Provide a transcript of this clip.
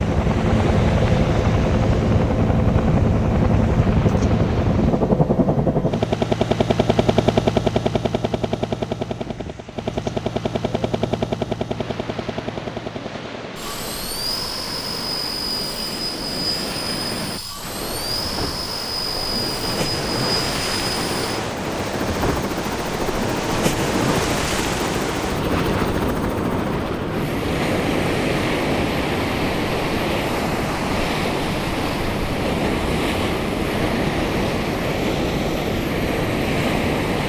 (no speech)